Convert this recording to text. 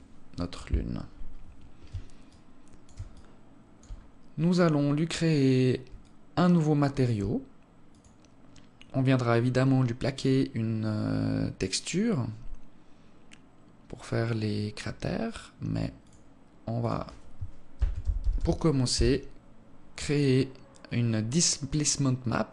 notre lune. Nous allons lui créer un nouveau matériau. On viendra évidemment lui plaquer une texture pour faire les cratères, mais on va, pour commencer, créer une displacement map